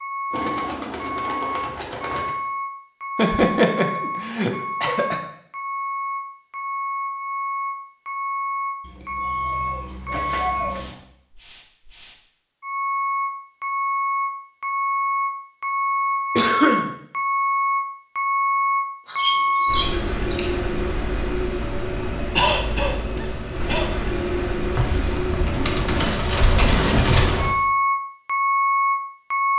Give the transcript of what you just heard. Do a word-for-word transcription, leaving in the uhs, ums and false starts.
(no speech)